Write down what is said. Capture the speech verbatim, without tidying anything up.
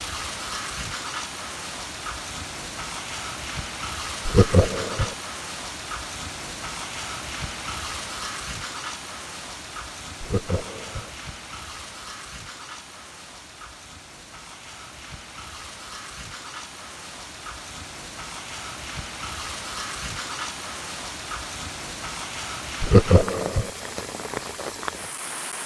Ha ha.